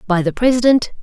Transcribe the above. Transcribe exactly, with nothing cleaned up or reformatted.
by the President